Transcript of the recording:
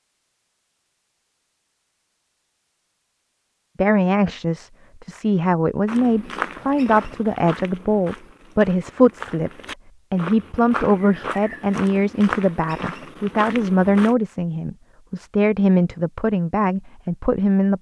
Very anxious to see how it was made, he climbed up to the edge of the bowl, but his foot slipped, and he plumped over head and ears into the batter, without his mother noticing him, who stirred him into the pudding bag and put him in the